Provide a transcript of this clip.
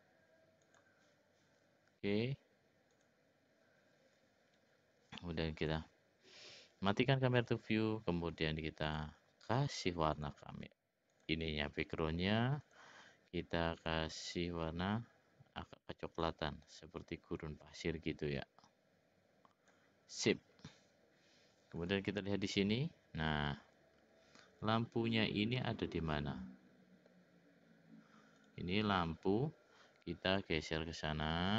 Oke, kemudian kita matikan kamera to view, kemudian kita kasih warna ininya backgroundnya, kita kasih warna agak kecoklatan seperti gurun pasir gitu ya. Sip. Kemudian kita lihat di sini. Nah, lampunya ini ada di mana? Ini lampu, kita geser ke sana.